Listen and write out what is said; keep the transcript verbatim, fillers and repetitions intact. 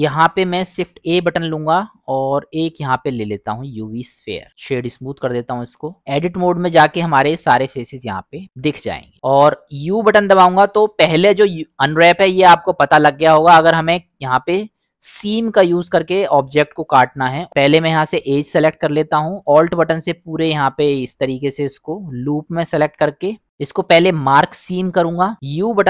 यहाँ पे मैं शिफ्ट ए बटन लूंगा और एक यहाँ पे ले लेता हूँ यूवी स्फीयर, शेड स्मूथ कर देता हूँ इसको। एडिट मोड में जाके हमारे सारे फेसेस यहाँ पे दिख जाएंगे और यू बटन दबाऊंगा तो पहले जो अनरैप है ये आपको पता लग गया होगा। अगर हमें यहाँ पे सीम का यूज करके ऑब्जेक्ट को काटना है, पहले मैं यहाँ से एज सेलेक्ट कर लेता हूँ, ऑल्ट बटन से पूरे यहाँ पे इस तरीके से इसको लूप में सेलेक्ट करके इसको पहले मार्क सीम करूंगा, यू बटन